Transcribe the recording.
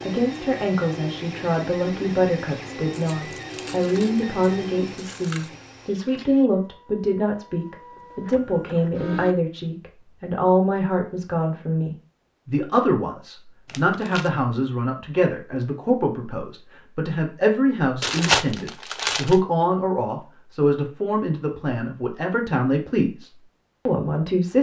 Against her ankles as she trod, the lucky buttercups did nod. I leaned upon the gate to see. The sweet thing looked, but did not speak. A dimple came in either cheek, and all my heart was gone from me. The other was, not to have the houses run up together, as the corporal proposed, but to have every house independent, to hook on or off, so as to form into the plan of whatever town they pleased. "I'm on 2 sisters